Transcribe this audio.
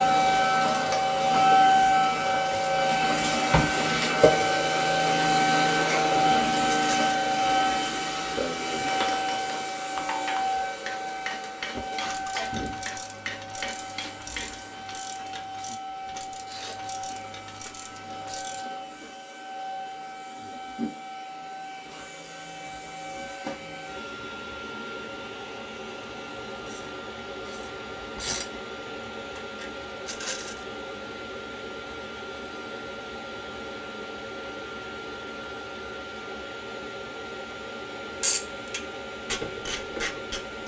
(no speech)